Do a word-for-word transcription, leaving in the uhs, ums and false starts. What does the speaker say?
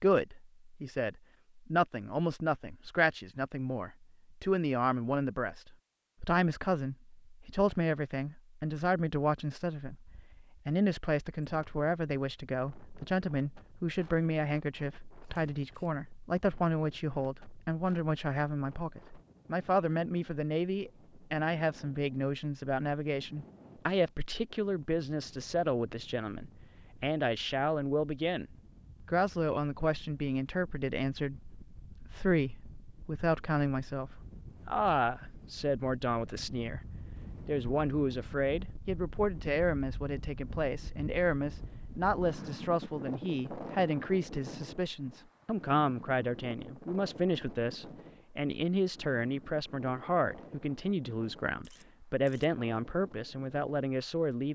"Good," he said. "Nothing, almost nothing. Scratches, nothing more. Two in the arm and one in the breast." "But I am his cousin. He told me everything, and desired me to watch instead of him, and in his place to conduct wherever they wished to go the gentleman who should bring me a handkerchief tied at each corner, like that one which you hold, and one which I have in my pocket. My father meant me for the Navy, and I have some vague notions about navigation." "I have particular business to settle with this gentleman, and I shall and will begin." Groslow, on the question being interpreted, answered, "Three, without counting myself." "Ah," said Mordaunt with a sneer, "there's one who is afraid." He had reported to Aramis what had taken place, and Aramis, not less distrustful than he, had increased his suspicions. "Come, come," cried D'Artagnan, "we must finish with this." And in his turn he pressed Mordaunt hard, who continued to lose ground, but evidently on purpose and without letting his sword leave